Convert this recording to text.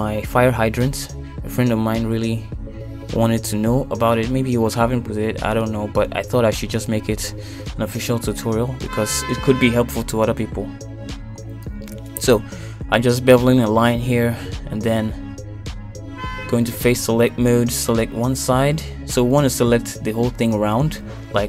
My fire hydrants, a friend of mine really wanted to know about it. Maybe he was having with it, I don't know, but I thought I should just make it an official tutorial because it could be helpful to other people. So I'm just beveling a line here and then going to face select mode, select one side. So we want to select the whole thing around, like